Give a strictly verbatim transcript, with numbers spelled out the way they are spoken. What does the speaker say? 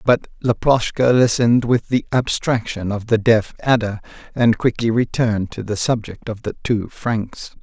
But Laploshka listened with the abstraction of the deaf adder, and quickly returned to the subject of the two francs.